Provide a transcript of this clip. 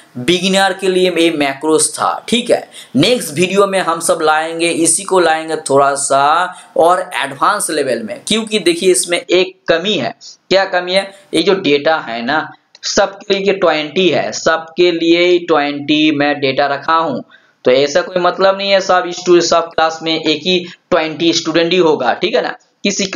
Beginner के लिए ये मैक्रोस था। ठीक है, नेक्स्ट वीडियो में हम सब लाएंगे, इसी को लाएंगे थोड़ा सा और एडवांस लेवल में, क्योंकि देखिए इसमें एक कमी है। क्या कमी है? ये जो डेटा है ना, सबके लिए 20 है, सबके लिए 20 मैं डेटा रखा हूं, तो ऐसा कोई मतलब नहीं है सब क्लास में एक ही 20 स्टूडेंट ही होगा। ठीक है ना, किसी